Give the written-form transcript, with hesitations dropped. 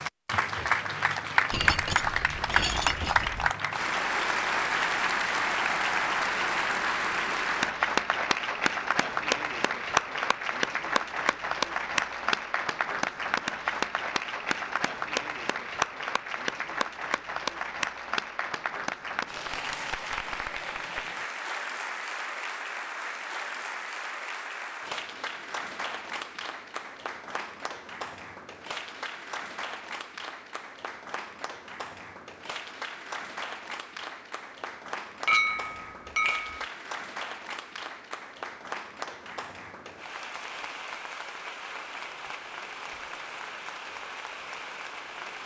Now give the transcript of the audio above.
(no speech)